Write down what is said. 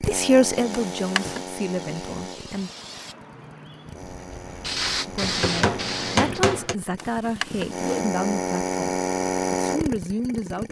This here's Elder Jones Sea Leventhor, and that one's Zakara Hay, going down the platform. Soon resumed his out.